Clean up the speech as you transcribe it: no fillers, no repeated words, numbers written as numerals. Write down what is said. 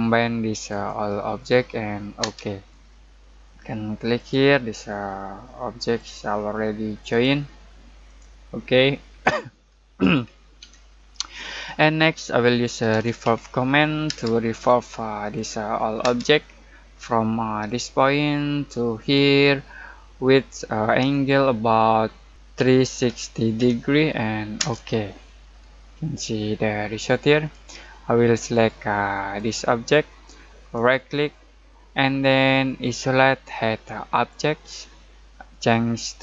combine this all object and okay. Can click here. This object is already joined. Okay. And next I will use a revolve command to revolve this all object from this point to here with angle about 360 degree and okay. You can see the result here. I will select this object, right click, and then isolate head objects, change